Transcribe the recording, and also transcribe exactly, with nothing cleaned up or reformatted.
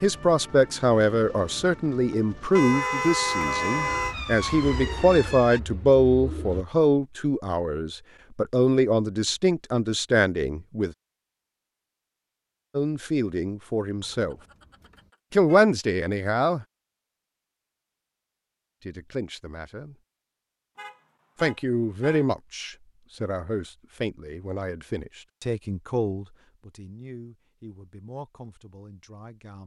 His prospects, however, are certainly improved this season, as he will be qualified to bowl for the whole two hours, but only on the distinct understanding with own fielding for himself. Till Wednesday, anyhow, to clinch the matter. "Thank you very much," said our host faintly when I had finished. Taking cold, but he knew he would be more comfortable in dry garments.